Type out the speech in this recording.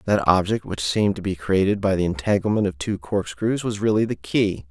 That object, which seemed to be created by the entanglement of two corkscrews, was really the key.